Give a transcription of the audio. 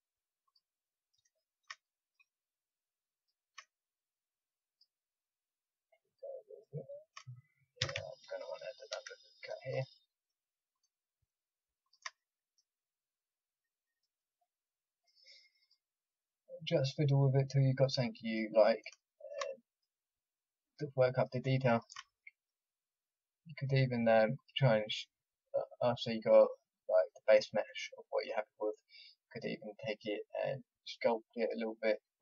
I'm going to want to add another cut here. Just fiddle with it till you've got something you like to work up the detail. You could even try and after you got like the base mesh of what you're happy with, you could even take it and sculpt it a little bit